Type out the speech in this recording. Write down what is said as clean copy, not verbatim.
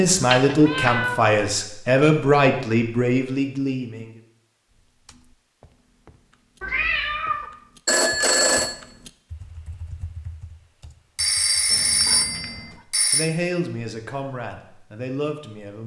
Is my little campfires ever brightly, bravely gleaming? They hailed me as a comrade, and they loved me evermore.